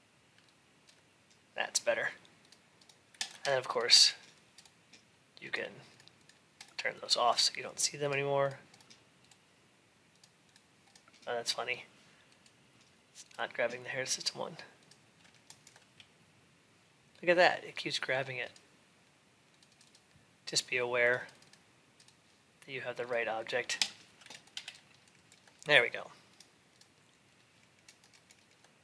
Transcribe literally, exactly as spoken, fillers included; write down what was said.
That's better. And of course, you can turn those off so you don't see them anymore. Oh, that's funny. It's not grabbing the Heritage System one. Look at that, it keeps grabbing it. Just be aware that you have the right object. There we go.